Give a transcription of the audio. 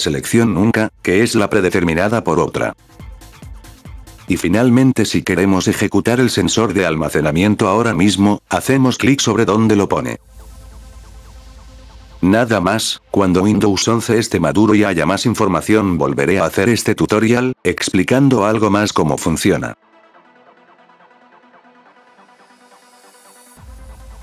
Selección nunca, que es la predeterminada por otra. Y finalmente si queremos ejecutar el sensor de almacenamiento ahora mismo, hacemos clic sobre donde lo pone. Nada más, cuando Windows 11 esté maduro y haya más información volveré a hacer este tutorial, explicando algo más cómo funciona.